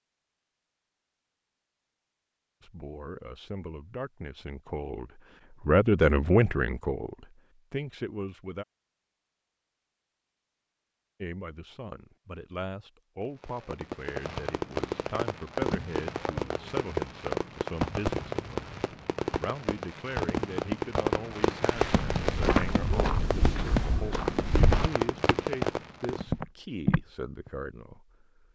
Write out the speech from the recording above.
Bore, a symbol of darkness and cold, rather than of wintering cold, thinks it was without by the sun, but at last old Papa declared that it was time for Featherhead to settle himself to some business of life, roundly declaring that he could not always have him as a hanger-on to the hole. "You please to take this key," said the Cardinal.